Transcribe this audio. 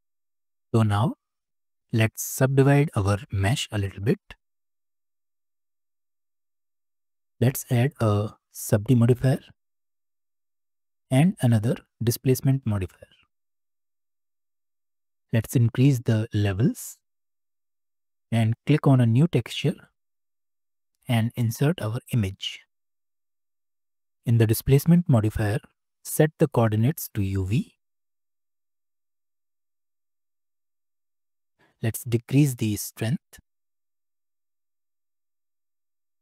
So now let's subdivide our mesh a little bit. Let's add a subd modifier and another displacement modifier. Let's increase the levels and click on a new texture and insert our image. In the displacement modifier, set the coordinates to UV. Let's decrease the strength.